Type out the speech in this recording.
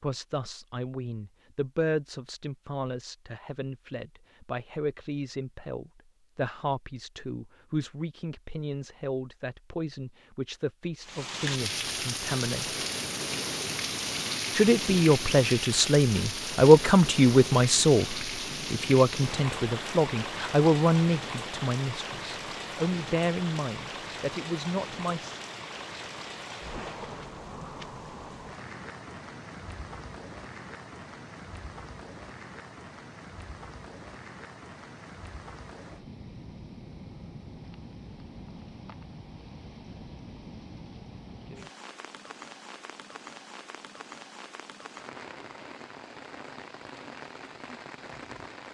For thus, I ween, the birds of Stymphalus to heaven fled, by Heracles impelled; the Harpies too, whose reeking pinions held that poison which the feast of Phineus contaminates. Should it be your pleasure to slay me, I will come to you with my sword. If you are content with a flogging, I will run naked to my mistress. Only bear in mind that it was not my...